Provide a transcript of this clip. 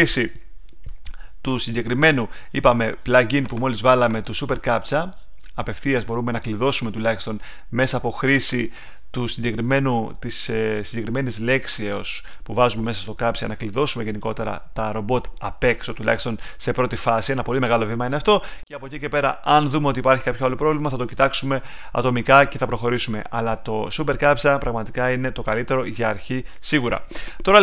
του συγκεκριμένου, είπαμε, plugin που μόλις βάλαμε, του Super Captcha. Απευθείας μπορούμε να κλειδώσουμε τουλάχιστον μέσα από χρήση του της συγκεκριμένης λέξεως που βάζουμε μέσα στο Captcha, να κλειδώσουμε γενικότερα τα ρομπότ απ' έξω, τουλάχιστον σε πρώτη φάση. Ένα πολύ μεγάλο βήμα είναι αυτό, και από εκεί και πέρα, αν δούμε ότι υπάρχει κάποιο άλλο πρόβλημα, θα το κοιτάξουμε ατομικά και θα προχωρήσουμε. Αλλά το Super Captcha πραγματικά είναι το καλύτερο για αρχή σίγουρα. Τώρα